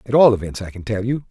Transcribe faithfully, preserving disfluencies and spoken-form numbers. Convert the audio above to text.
At all events, I can tell you,